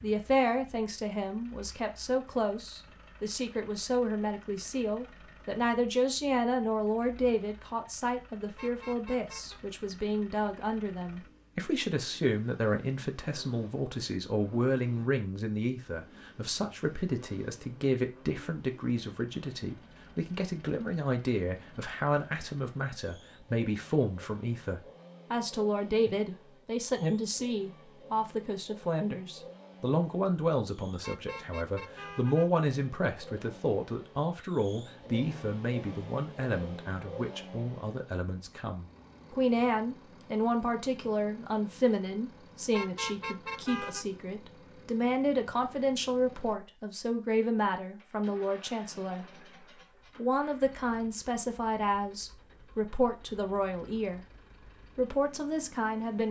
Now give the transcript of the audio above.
The affair, thanks to him, was kept so close, the secret was so hermetically sealed, that neither Josiana nor Lord David caught sight of the fearful abyss which was being dug under them. If we should assume that there are infinitesimal vortices or whirling rings in the ether, of such rapidity as to give it different degrees of rigidity, we can get a glimmering idea of how an atom of matter may be formed from ether. As to Lord David, they sent him to sea, off the coast of Flanders. The longer one dwells upon the subject, however, the more one is impressed with the thought that after all the ether may be the one element out of which all other elements come. Queen Anne, in one particular unfeminine, seeing that she could keep a secret, demanded a confidential report of so grave a matter from the Lord Chancellor, one of the kind specified as "report to the royal ear." Reports of this kind have been